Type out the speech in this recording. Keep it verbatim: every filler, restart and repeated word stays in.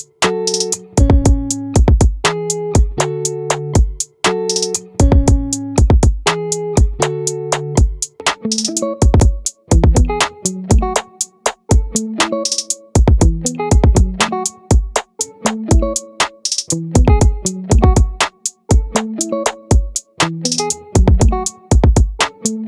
(no speech)